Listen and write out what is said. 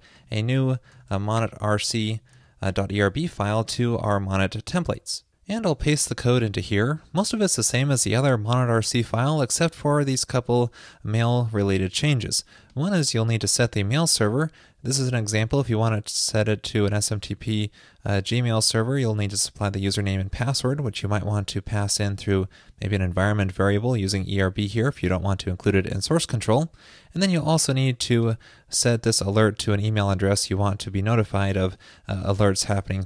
a new monetrc.erb file to our monet templates. And I'll paste the code into here. Most of it's the same as the other monetrc file, except for these couple mail-related changes. One is you'll need to set the mail server. This is an example. If you want to set it to an SMTP Gmail server, you'll need to supply the username and password, which you might want to pass in through maybe an environment variable using ERB here if you don't want to include it in source control. And then you'll also need to set this alert to an email address you want to be notified of alerts happening